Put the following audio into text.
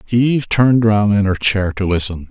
Eve turned round in her chair to listen.